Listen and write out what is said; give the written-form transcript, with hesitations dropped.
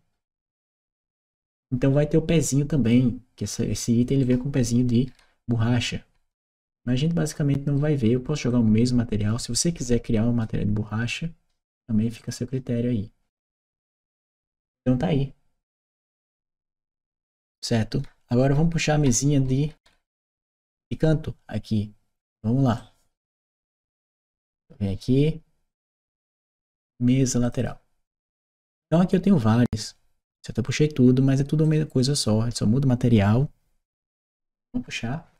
Então vai ter o pezinho também, que esse item ele vem com um pezinho de borracha. Mas a gente basicamente não vai ver. Eu posso jogar o mesmo material. Se você quiser criar um material de borracha, também fica a seu critério aí. Então tá aí. Certo? Agora vamos puxar a mesinha de canto aqui. Vamos lá. Vem aqui. Mesa lateral. Então aqui eu tenho vários. Eu puxei tudo, mas é tudo a mesma coisa só. Eu só muda o material. Vamos puxar.